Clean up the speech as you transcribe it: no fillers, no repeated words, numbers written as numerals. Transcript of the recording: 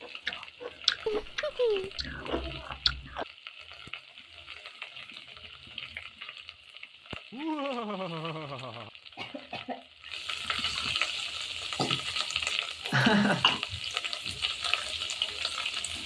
(no speech)